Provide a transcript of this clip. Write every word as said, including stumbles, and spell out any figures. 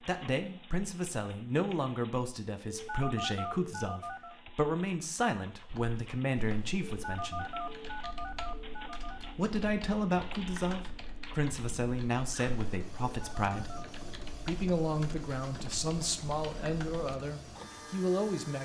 That day, Prince Vasily no longer boasted of his protege Kutuzov, but remained silent when the commander-in-chief was mentioned. "What did I tell about Kutuzov?" Prince Vasily now said with a prophet's pride. "Creeping along the ground to some small end or other, he will always